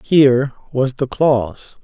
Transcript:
Here was the clause.